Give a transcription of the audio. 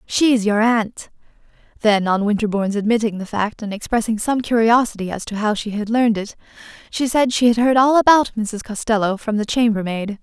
She's your aunt." Then, on Winterbourne's admitting the fact and expressing some curiosity as to how she had learned it, she said she had heard all about Mrs. Costello from the chambermaid.